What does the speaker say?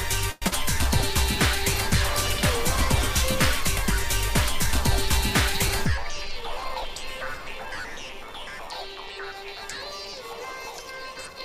(no speech)